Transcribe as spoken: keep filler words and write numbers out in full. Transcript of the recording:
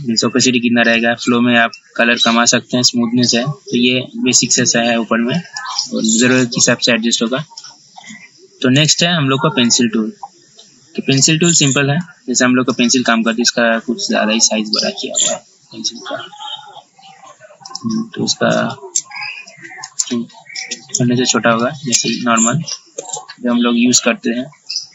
इस ओपेसिटी कितना रहेगा, फ्लो में आप कलर कमा सकते हैं, स्मूथनेस है, तो ये बेसिक से है ऊपर में और ज़रूरत के हिसाब से एडजस्ट होगा। तो नेक्स्ट है हम लोग का पेंसिल टूल। तो पेंसिल टूल सिंपल है, जैसे हम लोग का पेंसिल काम करती है, इसका कुछ ज़्यादा ही साइज बड़ा किया हुआ है पेंसिल का, तो उसका होने से छोटा होगा जैसे नॉर्मल जो हम लोग यूज़ करते हैं।